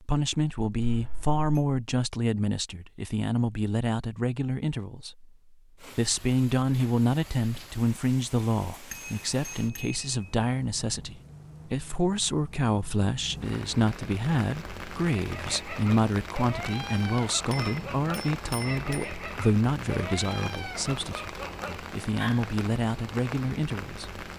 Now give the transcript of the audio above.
Punishment will be far more justly administered if the animal be let out at regular intervals. This being done, he will not attempt to infringe the law, except in cases of dire necessity. If horse or cow flesh is not to be had, graves, in moderate quantity and well scalded, are a tolerable, though not very desirable, substitute, if the animal be let out at regular intervals.